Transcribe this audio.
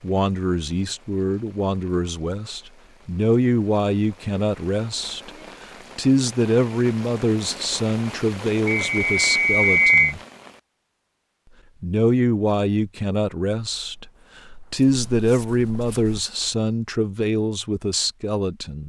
Wanderers eastward, wanderers west, know you why you cannot rest? 'Tis that every mother's son travails with a skeleton. Know you why you cannot rest? 'Tis that every mother's son travails with a skeleton.